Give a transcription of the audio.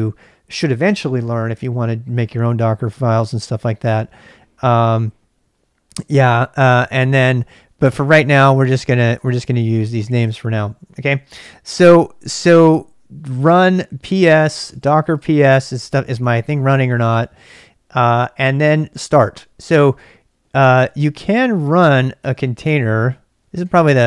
should eventually learn if you want to make your own Docker files and stuff like that. And then, but for right now, we're just gonna use these names for now. Okay, so run ps docker ps is my thing running or not, and then start. So you can run a container. This is probably